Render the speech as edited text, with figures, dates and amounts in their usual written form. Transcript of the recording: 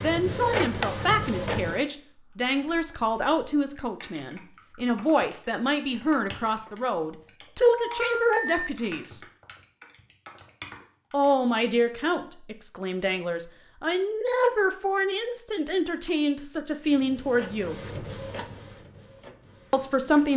Then, throwing himself back in his carriage, Danglars called out to his coachman, in a voice that might be heard across the road, "To the Chamber of Deputies!" "Oh, my dear count," exclaimed Danglars, "I never for an instant entertained such a feeling towards you." "For something